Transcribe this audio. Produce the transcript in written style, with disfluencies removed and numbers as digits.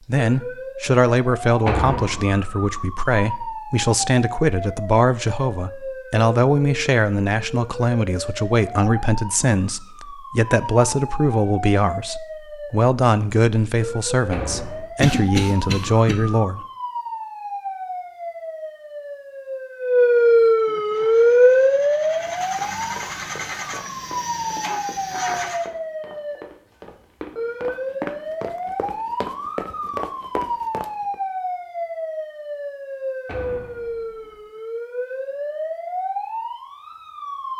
Then, should our labor fail to accomplish the end for which we pray, we shall stand acquitted at the bar of Jehovah, and although we may share in the national calamities which await unrepented sins, yet that blessed approval will be ours. Well done, good and faithful servants. Enter ye into the joy of your Lord.